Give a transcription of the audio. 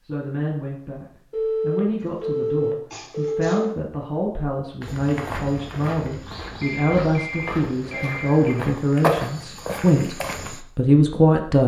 So the man went back, and when he got to the door, he found that the whole palace was made of polished marble, with alabaster figures and golden decorations. But he was quite dazed.